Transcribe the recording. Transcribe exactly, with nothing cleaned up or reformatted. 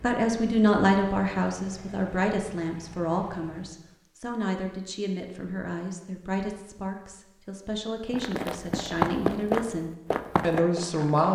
But as we do not light up our houses with our brightest lamps for all comers, so neither did she emit from her eyes their brightest sparks till special occasion for such shining had arisen. And there was a smile